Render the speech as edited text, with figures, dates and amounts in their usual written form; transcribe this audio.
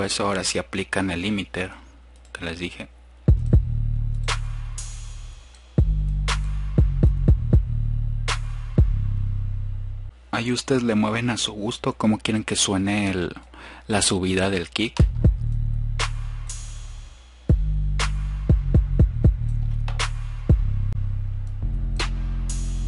Eso ahora sí aplican el limiter que les dije. Ahí ustedes le mueven a su gusto como quieren que suene la subida del kick.